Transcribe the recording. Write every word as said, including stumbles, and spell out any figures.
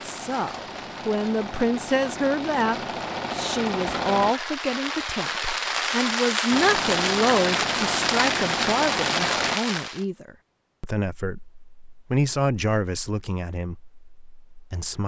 So when the Princess heard that, she was all for getting the tap, and was nothing loath to strike a bargain with the owner either. With an effort, when he saw Jarvis looking at him and smiling.